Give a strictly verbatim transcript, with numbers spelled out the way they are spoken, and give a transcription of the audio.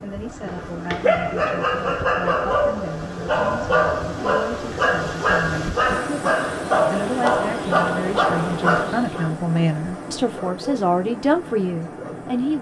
Sandali sa kumain ng video ko. Mister Forbes has already done for you, and he